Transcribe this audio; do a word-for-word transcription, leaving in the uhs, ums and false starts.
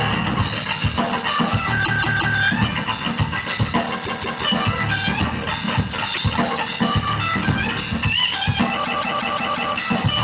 (no speech)